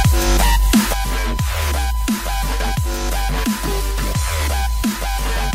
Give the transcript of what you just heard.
(no speech)